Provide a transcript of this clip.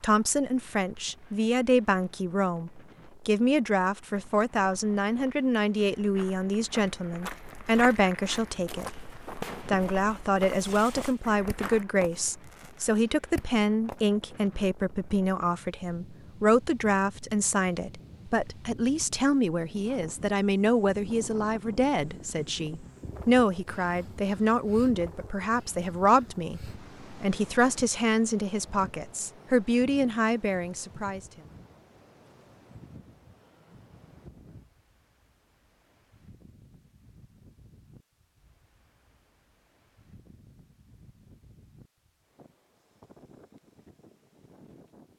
Thompson & French, Via dei Banchi, Rome. Give me a draft for 4,998 louis on these gentlemen, and our banker shall take it. Danglars thought it as well to comply with the good grace, so he took the pen, ink, and paper Peppino offered him, wrote the draft, and signed it. "But at least tell me where he is, that I may know whether he is alive or dead," said she. "No," he cried, "they have not wounded, but perhaps they have robbed me." And he thrust his hands into his pockets. Her beauty and high bearing surprised him.